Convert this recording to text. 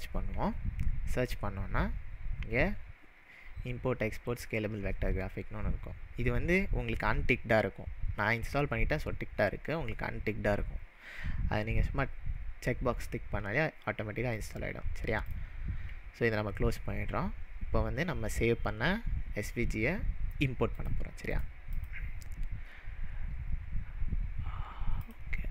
பண்ணுவோம். சர்ச் பண்ணோன்னா இங்கே இம்போர்ட் எக்ஸ்போர்ட் ஸ்கேலபிள் வெக்டர் கிராஃபிக்னு ஒன்று இருக்கும். இது வந்து உங்களுக்கு அன்டிக்டாக இருக்கும். நான் இன்ஸ்டால் பண்ணிவிட்டேன், ஸோ டிக்டாக இருக்குது. உங்களுக்கு அன்டிக்டாக இருக்கும். அது நீங்கள் சும்மா செக் பாக்ஸ் டிக் பண்ணாலே ஆட்டோமேட்டிக்காக இன்ஸ்டால் ஆகிடும். சரியா? ஸோ இதை நம்ம க்ளோஸ் பண்ணிடுறோம். இப்போ வந்து நம்ம சேவ் பண்ண எஸ்விஜியை இம்போர்ட் பண்ண போகிறோம். சரியா?